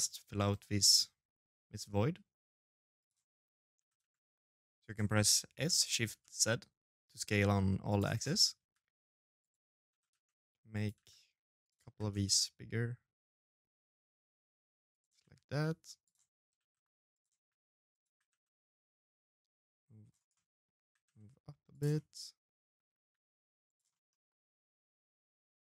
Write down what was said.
let's fill out this void. So you can press S, Shift, Z to scale on all axes. Make a couple of these bigger. Like that. Move up a bit.